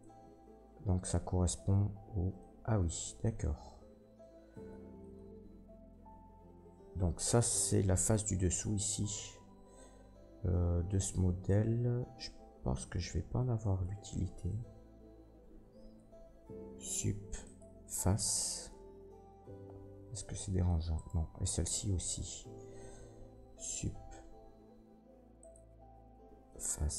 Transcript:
Donc ça correspond au... Ah oui, d'accord. Donc ça c'est la face du dessous ici de ce modèle. Je pense que je vais pas en avoir l'utilité. Sup face. Est-ce que c'est dérangeant? Non. Et celle-ci aussi. Sup face.